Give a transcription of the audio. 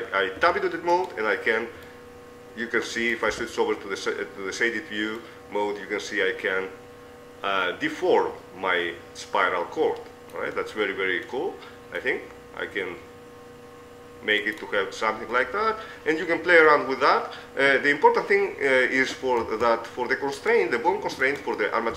I tap into that mode and you can see if I switch over to the shaded view mode, you can see I can deform my spiral cord. Alright, that's very, very cool. I think I can make it to have something like that, and you can play around with that. The important thing is for the constraint, the bone constraint for the armature